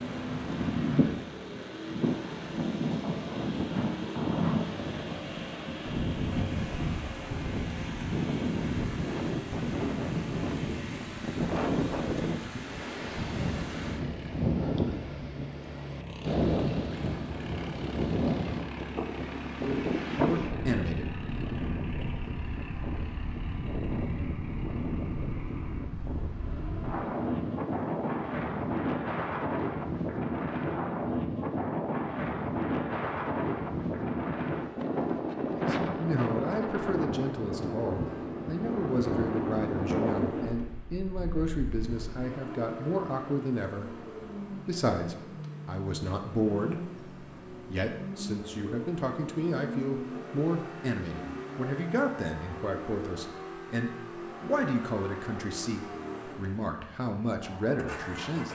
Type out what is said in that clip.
Animated. No, I prefer the gentlest of all. I never was a very good rider, as you know, and in my grocery business I have got more awkward than ever. Besides, I was not bored. Yet, since you have been talking to me, I feel more animated. What have you got then? Inquired Porthos. And why do you call it a country seat? Remarked how much redder Truchen